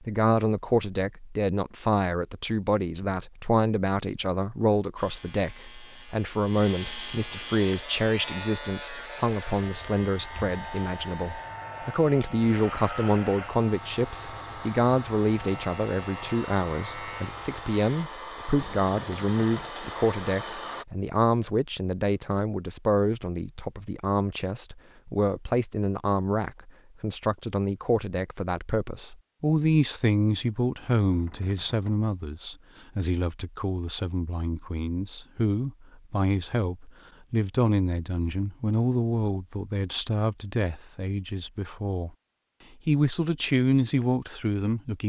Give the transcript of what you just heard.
The guard on the quarterdeck dared not fire at the two bodies that, twined about each other, rolled across the deck, and for a moment Mr. Frere's cherished existence hung upon the slenderest thread imaginable. According to the usual custom on board convict ships, the guards relieved each other every 2 hours, and at 6 p.m, the poop guard was removed to the quarterdeck, and the arms which, in the daytime, were disposed on the top of the arm chest, were placed in an arm rack, constructed on the quarterdeck for that purpose. All these things he brought home to his 7 mothers, as he loved to call the 7 blind queens, who, by his help, lived on in their dungeon when all the world thought they had starved to death ages before. He whistled a tune as he walked through them, looking